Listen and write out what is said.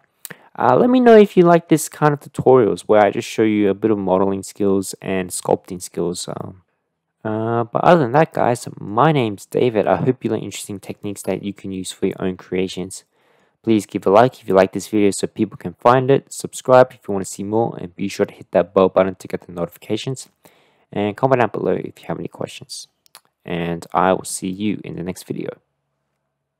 Let me know if you like this kind of tutorials where I just show you a bit of modeling skills and sculpting skills. But other than that, guys, my name's David. I hope you learn interesting techniques that you can use for your own creations. Please give a like if you like this video so people can find it. Subscribe if you want to see more, and be sure to hit that bell button to get the notifications. And comment down below if you have any questions. And I will see you in the next video.